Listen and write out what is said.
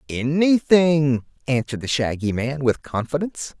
"Anything," answered the Shaggy Man with confidence.